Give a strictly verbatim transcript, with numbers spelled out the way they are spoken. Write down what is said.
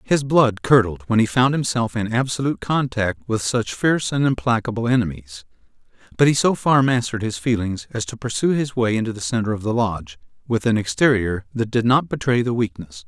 His blood curdled when he found himself in absolute contact with such fierce and implacable enemies. But he so far mastered his feelings as to pursue his way into the center of the lodge, with an exterior that did not betray the weakness.